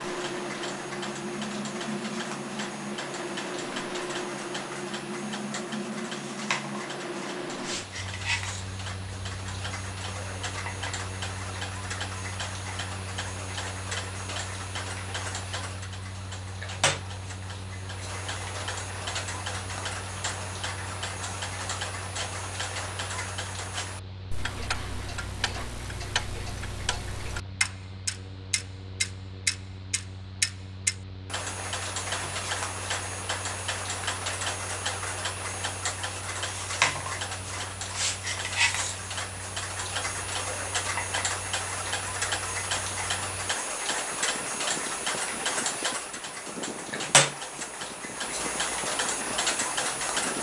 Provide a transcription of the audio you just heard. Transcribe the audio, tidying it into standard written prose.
(no speech)